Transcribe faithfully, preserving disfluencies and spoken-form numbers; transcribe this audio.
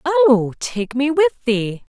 Oh, take me with thee.